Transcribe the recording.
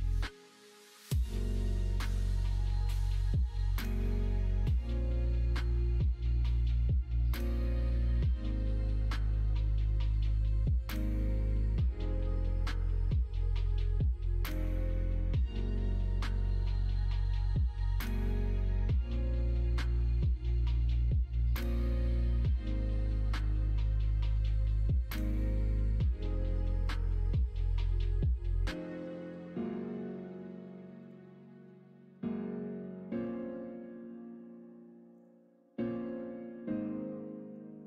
(no speech)